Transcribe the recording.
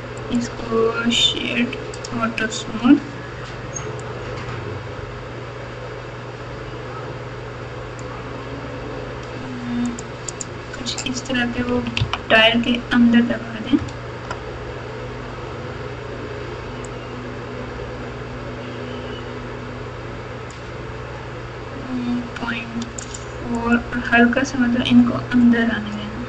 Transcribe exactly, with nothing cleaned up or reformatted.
इसको shade water smooth कुछ इस तरह के वो टायर के अंदर दबा दें। पॉइंट और हल्का सा मतलब इनको अंदर आने देना।